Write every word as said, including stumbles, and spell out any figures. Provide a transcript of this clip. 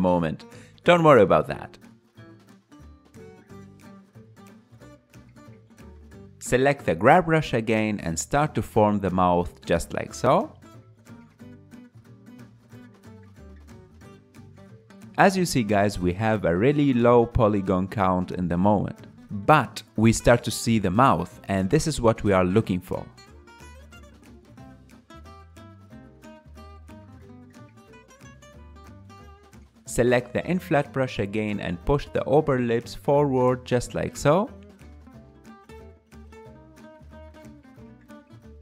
moment. Don't worry about that. Select the grab brush again and start to form the mouth just like so. As you see guys, we have a really low polygon count in the moment, but we start to see the mouth, and this is what we are looking for. Select the inflat brush again and push the upper lips forward just like so.